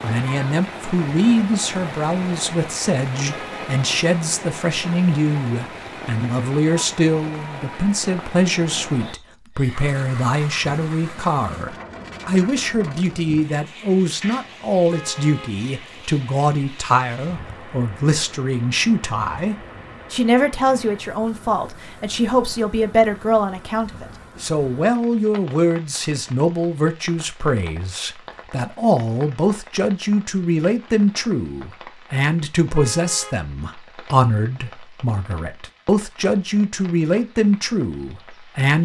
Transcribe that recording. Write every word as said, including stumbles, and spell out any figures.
Many a nymph who wreathes her brows with sedge, and sheds the freshening dew, and lovelier still, the pensive pleasures sweet, prepare thy shadowy car. I wish her beauty that owes not all its duty to gaudy tire or glistering shoe tie. She never tells you it's your own fault, and she hopes you'll be a better girl on account of it. So well your words his noble virtues praise, that all both judge you to relate them true, and to possess them, honored Margaret. Both judge you to relate them true, and